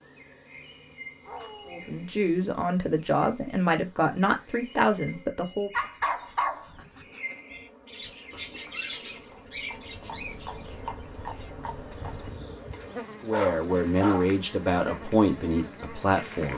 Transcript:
Jews onto the job and might have got not 3,000, but the whole... Where men raged about a point beneath a platform.